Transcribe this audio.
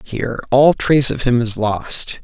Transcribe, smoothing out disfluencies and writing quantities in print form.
here. All trace of him is lost.